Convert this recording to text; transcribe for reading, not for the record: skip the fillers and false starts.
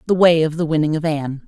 The Way of the Winning of Anne.